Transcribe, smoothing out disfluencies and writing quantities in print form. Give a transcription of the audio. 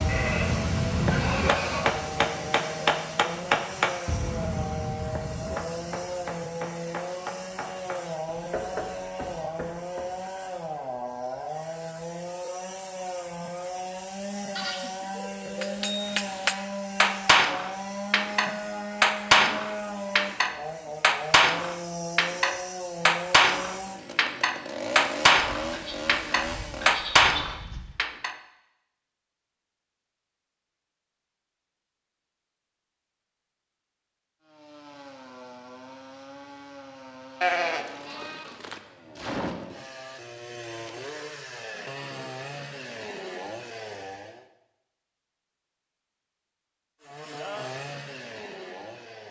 (no speech)